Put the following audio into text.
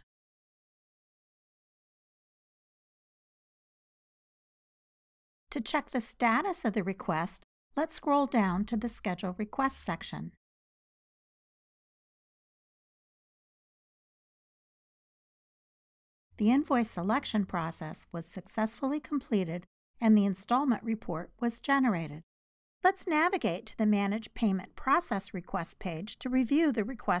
To check the status of the request, let's scroll down to the Schedule Request section. The invoice selection process was successfully completed and the installment report was generated. Let's navigate to the Manage Payment Process Request page to review the request